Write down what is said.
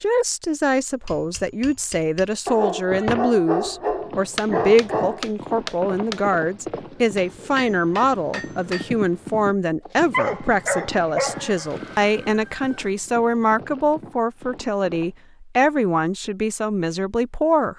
Just as I suppose that you'd say that a soldier in the Blues, or some big hulking corporal in the Guards, is a finer model of the human form than ever Praxiteles chiseled. In a country so remarkable for fertility, everyone should be so miserably poor.